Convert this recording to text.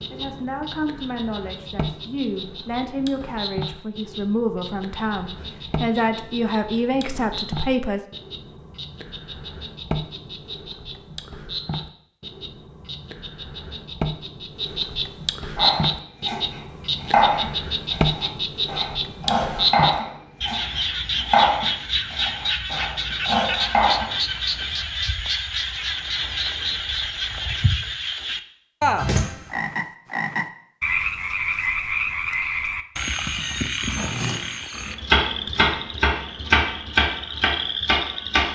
It has now come to my knowledge that you lent him your carriage for his removal from town, and that you have even accepted papers.